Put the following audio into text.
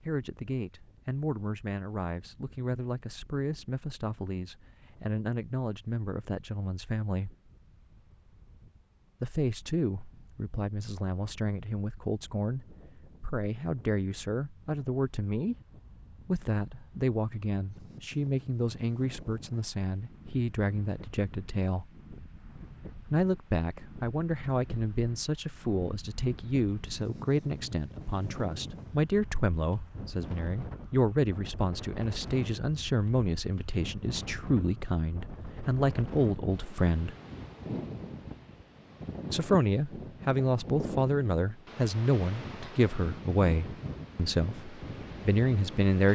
carriage at the gate, and Mortimer's man arrives, looking rather like a spurious Mephistopheles and an unacknowledged member of that gentleman's family. "The face, too," replied Mrs. Lamwell, staring at him with cold scorn. "Pray, how dare you, sir, utter the word to me?" With that they walk again, she making those angry spurts in the sand, he dragging that dejected tail. "When I look back, I wonder how I can have been such a fool as to take you to so great an extent upon trust." "My dear Twemlow," says Mannering, "your ready response to Anastasia's unceremonious invitation is truly kind, and like an old friend. Sophronia, having lost both father and mother, has no one to give her away. Himself. Veneering has been in there